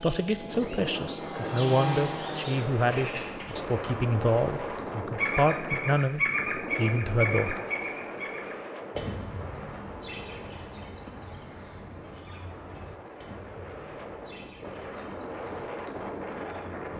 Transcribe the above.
Was a gift so precious that no wonder she who had it was for keeping it all, and could part with none of it, even to her daughter.